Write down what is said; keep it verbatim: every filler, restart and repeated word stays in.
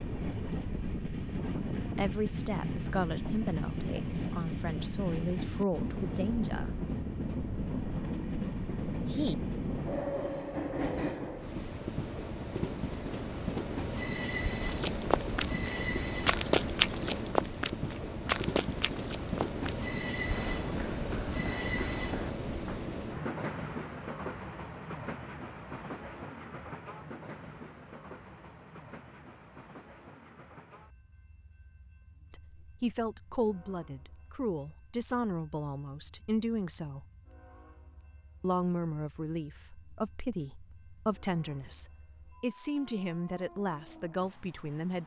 Every step the Scarlet Pimpernel takes on French soil is fraught with danger. He He felt cold-blooded, cruel, dishonorable almost, in doing so. Long murmur of relief, of pity, of tenderness. It seemed to him that at last the gulf between them had